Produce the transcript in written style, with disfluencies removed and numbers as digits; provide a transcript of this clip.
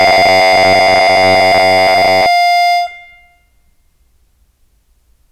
(no speech)